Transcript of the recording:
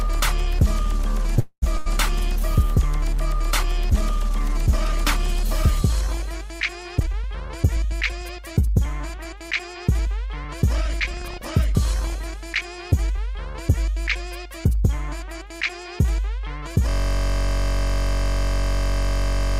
(no speech)